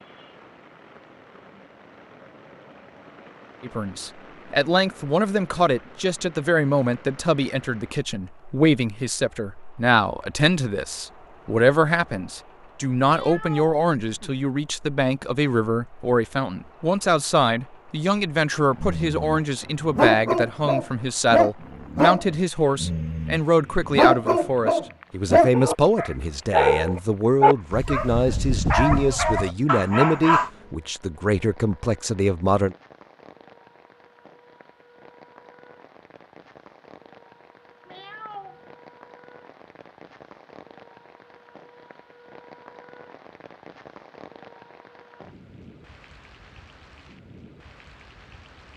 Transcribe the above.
Aprons. At length, one of them caught it just at the very moment that Tubby entered the kitchen, waving his scepter. Now, attend to this. Whatever happens, do not open your oranges till you reach the bank of a river or a fountain. Once outside, the young adventurer put his oranges into a bag that hung from his saddle, mounted his horse, and rode quickly out of the forest. He was a famous poet in his day, and the world recognized his genius with a unanimity which the greater complexity of modern...